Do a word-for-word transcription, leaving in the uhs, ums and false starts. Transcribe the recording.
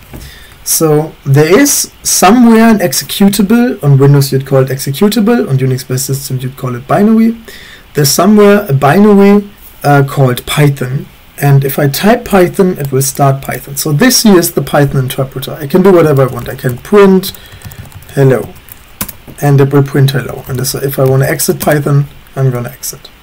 So there is somewhere an executable. On Windows you'd call it executable, on Unix-based systems you'd call it binary. There's somewhere a binary uh, called Python, and if I type Python it will start Python. So this here is the Python interpreter. I can do whatever I want. I can print hello, and it will print hello. And so if I want to exit Python, I'm going to exit.